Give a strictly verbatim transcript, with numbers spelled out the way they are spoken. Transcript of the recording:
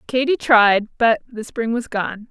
Katy tried, but the spring was gone.